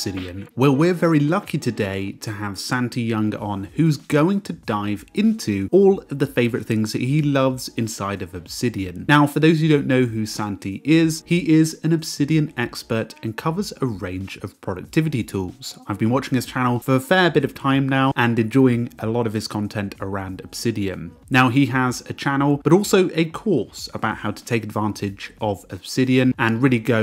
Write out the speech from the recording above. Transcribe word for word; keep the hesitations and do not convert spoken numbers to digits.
Obsidian. Well, we're very lucky today to have Santi Young on, who's going to dive into all of the favorite things that he loves inside of Obsidian. Now, for those who don't know who Santi is, he is an Obsidian expert and covers a range of productivity tools. I've been watching his channel for a fair bit of time now and enjoying a lot of his content around Obsidian. Now, he has a channel, but also a course about how to take advantage of Obsidian and really go